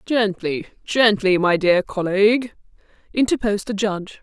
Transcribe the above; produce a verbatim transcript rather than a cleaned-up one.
"Gently, gently, my dear colleague," interposed the judge.